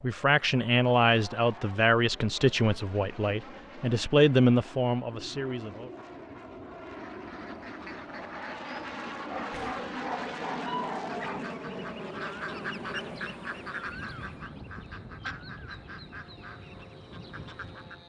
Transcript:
Refraction analyzed out the various constituents of white light and displayed them in the form of a series of